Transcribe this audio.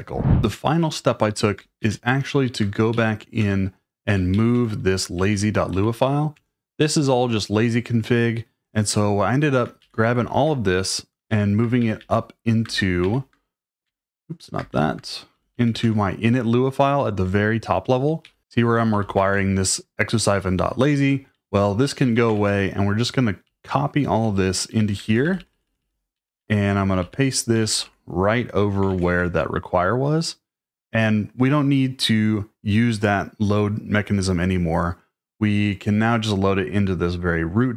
The final step I took is actually to go back in and move this lazy.lua file. This is all just lazy config. And so I ended up grabbing all of this and moving it up into, into my init Lua file at the very top level. See where I'm requiring this exosiphon.lazy? Well, this can go away, and we're just going to copy all of this into here. And I'm going to paste this right over where that require was. And we don't need to use that load mechanism anymore. We can now just load it into this very root